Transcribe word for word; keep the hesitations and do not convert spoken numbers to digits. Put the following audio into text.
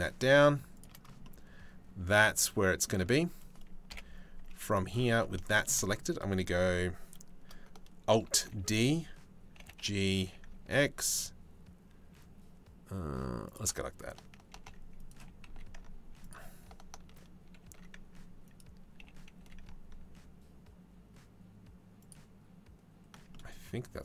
that down. That's where it's going to be. From here, with that selected, I'm going to go Alt D, G, X. Uh, let's go like that. I think that's